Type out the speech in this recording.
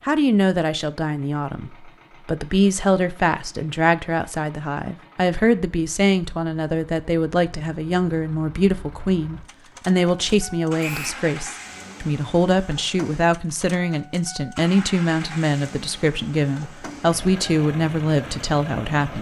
How do you know that I shall die in the autumn?" But the bees held her fast and dragged her outside the hive. I have heard the bees saying to one another that they would like to have a younger and more beautiful queen, and they will chase me away in disgrace, for me to hold up and shoot without considering an instant any 2 mounted men of the description given, else we 2 would never live to tell how it happened.